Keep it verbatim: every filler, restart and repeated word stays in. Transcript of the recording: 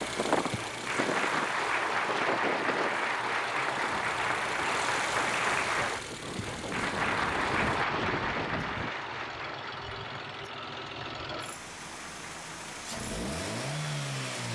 (no speech)